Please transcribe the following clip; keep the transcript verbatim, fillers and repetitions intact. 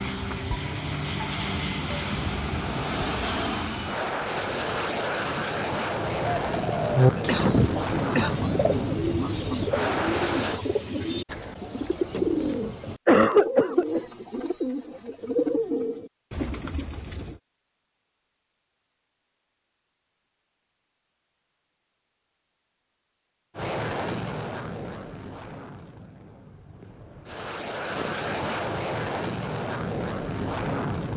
(no speech)